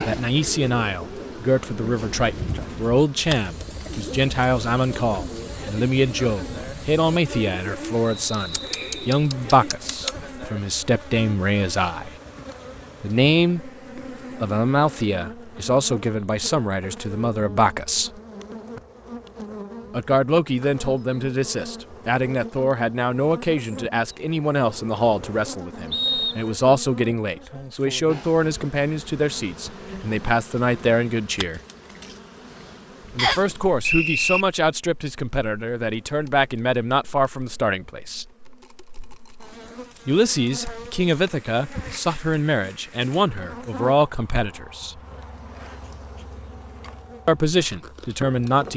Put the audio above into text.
that Nyseian isle, girt with the river Triton, where old Cham, whose Gentiles Ammon called, and Libyan Jove, hid Amalthea and her florid son, young Bacchus, from his stepdame Rhea's eye. The name of Amalthea is also given by some writers to the mother of Bacchus. Utgard Loki then told them to desist, adding that Thor had now no occasion to ask anyone else in the hall to wrestle with him, and it was also getting late, so he showed Thor and his companions to their seats, and they passed the night there in good cheer. In the first course, Hugi so much outstripped his competitor that he turned back and met him not far from the starting place. Ulysses, king of Ithaca, sought her in marriage, and won her over all competitors. Our position, determined not to